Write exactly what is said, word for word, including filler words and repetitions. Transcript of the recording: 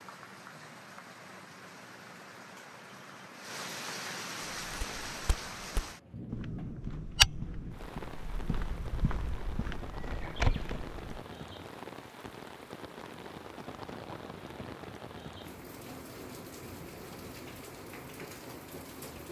(no speech)